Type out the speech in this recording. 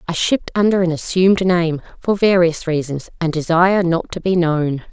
are shipped under an assumed name for various reasons and desire not to be known.